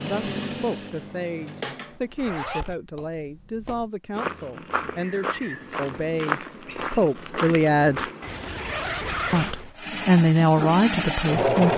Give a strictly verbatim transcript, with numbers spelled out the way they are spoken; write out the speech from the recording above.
Thus spoke the sage. The kings without delay dissolve the council, and their chief obey. Pope's Iliad. And they now arrived at the place whence